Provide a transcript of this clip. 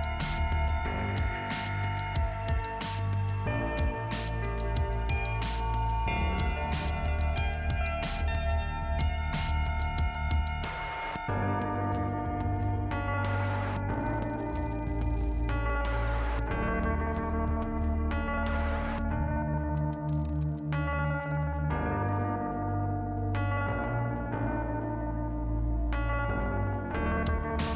(no speech)